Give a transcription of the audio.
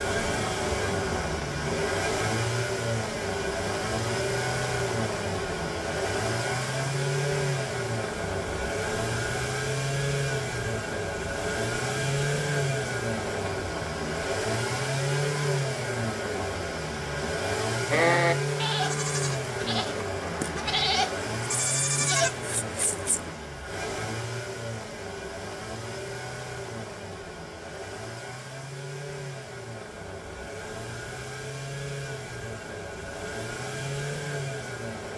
(no speech)